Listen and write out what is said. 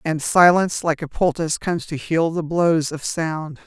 and silence like a poultice comes to heal the blows of sound.